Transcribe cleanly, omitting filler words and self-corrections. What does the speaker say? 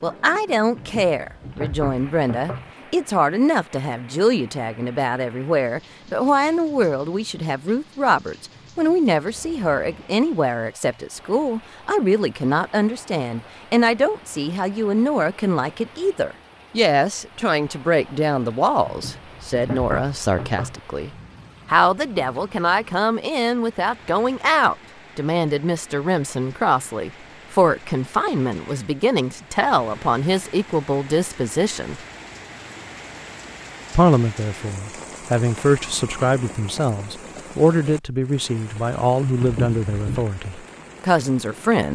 Well, I don't care, rejoined Brenda. It's hard enough to have Julia tagging about everywhere, but why in the world we should have Ruth Roberts when we never see her anywhere except at school, I really cannot understand, and I don't see how you and Nora can like it either. Yes, trying to break down the walls, said Nora sarcastically. How the devil can I come in without going out? Demanded Mr. Remsen crossly, for confinement was beginning to tell upon his equable disposition. Parliament, therefore, having first subscribed it themselves, ordered it to be received by all who lived under their authority. Cousins or friends